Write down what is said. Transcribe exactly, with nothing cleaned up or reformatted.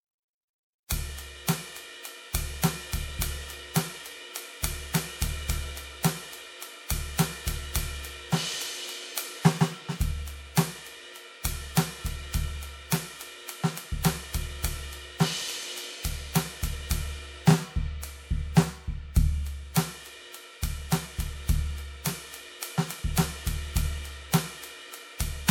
(no speech)